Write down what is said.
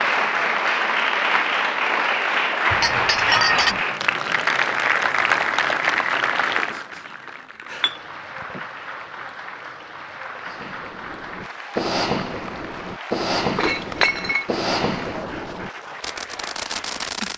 (no speech)